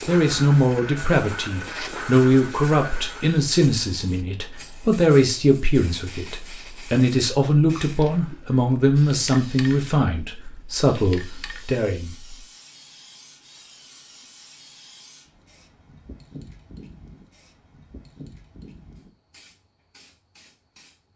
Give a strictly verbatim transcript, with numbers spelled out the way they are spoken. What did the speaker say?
There is no moral depravity, no real corrupt inner cynicism in it, but there is the appearance of it, and it is often looked upon among them as something refined, subtle, daring.